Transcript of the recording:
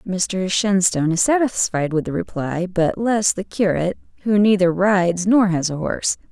Mr. Shenstone is satisfied with the reply, but less the curate, who neither rides nor has a horse.